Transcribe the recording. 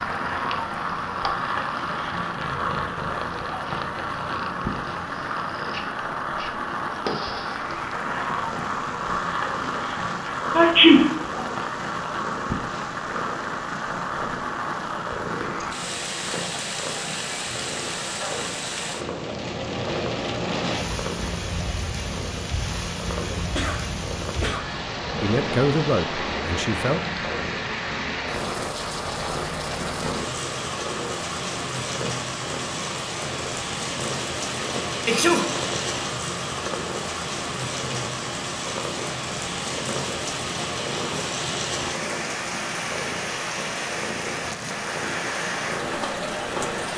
Aqui. He let go the rope, and she felt it's you.